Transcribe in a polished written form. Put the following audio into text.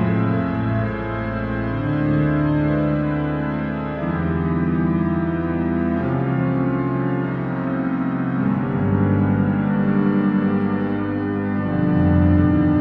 (no speech)